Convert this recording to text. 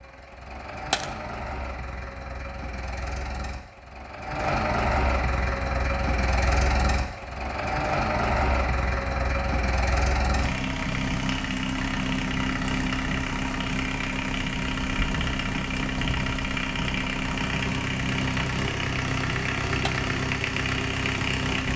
(no speech)